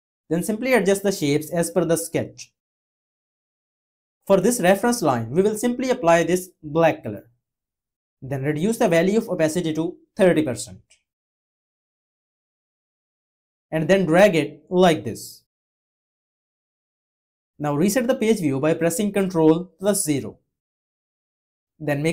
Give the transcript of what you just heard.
Then simply adjust the shapes as per the sketch. For this reference line, we will simply apply this black color. Then reduce the value of opacity to 30%. And then drag it like this. Now reset the page view by pressing Ctrl+0. Then make